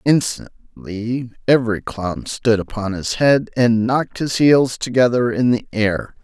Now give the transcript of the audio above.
Instantly, every clown stood upon his head and knocked his heels together in the air.